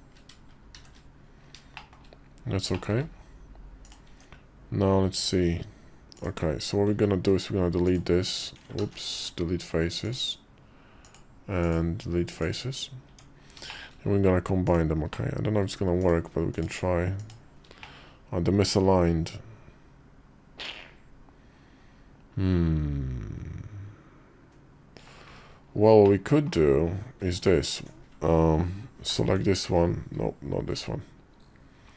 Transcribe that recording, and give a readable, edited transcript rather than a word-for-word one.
That's okay. Now let's see. Okay, so what we're gonna do is we're gonna delete this. Oops, delete faces. And delete faces. And we're gonna combine them, okay? I don't know if it's gonna work, but we can try. Oh, they're misaligned. Well, what we could do is this. Select this one. No, not this one.